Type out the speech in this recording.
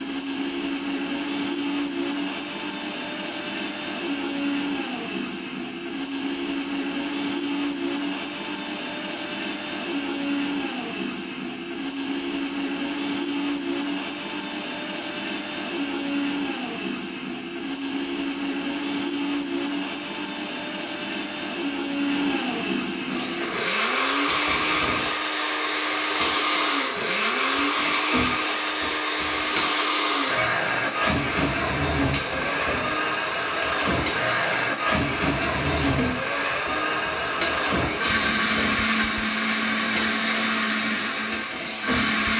(no speech)